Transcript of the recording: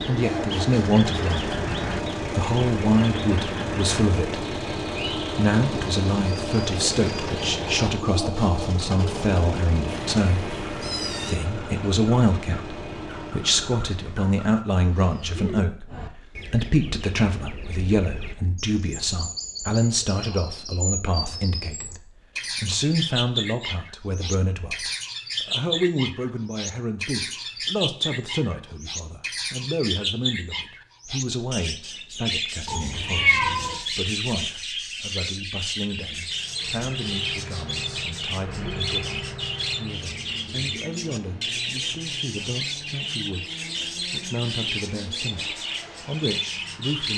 And yet there was no want of them. The whole wide wood was full of it. Now it was a lithe foot of stoat which shot across the path on some fell errand of its own. Then it was a wildcat, which squatted upon the outlying branch of an oak, and peeped at the traveller with a yellow and dubious eye. Alan started off along the path indicated, and soon found the log hut where the burner dwelt. Her wing was broken by a heron's beak, last Sabbath se'nnight, Holy Father, and Mary has the mending of it. He was away, faggot cutting in the forest, but his wife, a ruddy, bustling dame, found beneath the garments and tied them into a bush near them. And over yonder, you still see the dark, sparkly woods which mount up to the bare summit, on which, roofed in